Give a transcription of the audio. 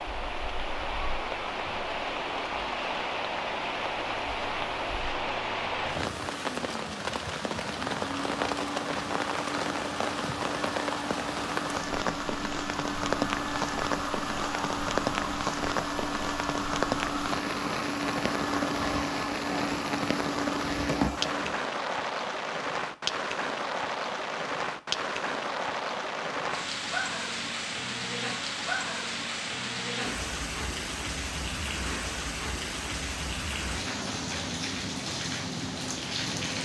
(no speech)